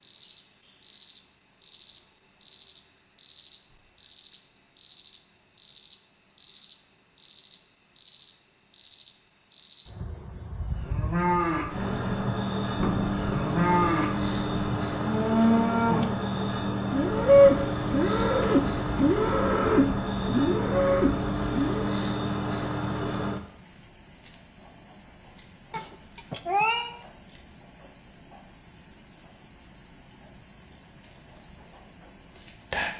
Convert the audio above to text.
(no speech)